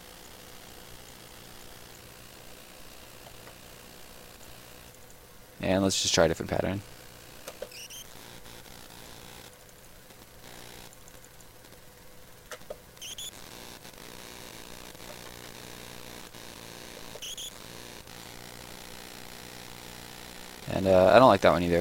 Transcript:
And let's just try a different pattern. And I don't like that one either.